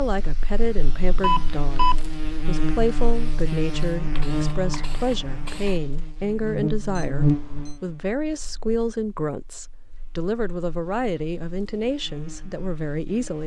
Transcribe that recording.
Like a petted and pampered dog. Was playful, good-natured, and expressed pleasure, pain, anger, and desire with various squeals and grunts, delivered with a variety of intonations that were very easily